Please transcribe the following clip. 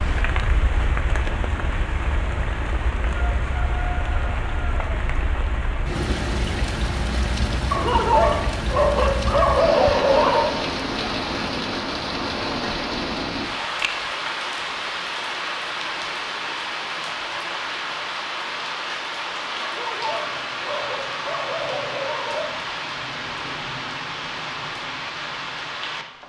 (no speech)